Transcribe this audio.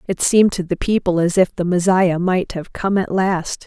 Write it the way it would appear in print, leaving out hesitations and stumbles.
It seemed to the people as if the Messiah might have come at last.